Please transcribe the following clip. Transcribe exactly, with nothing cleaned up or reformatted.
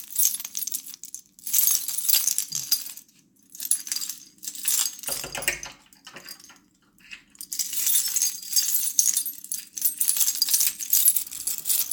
(no speech)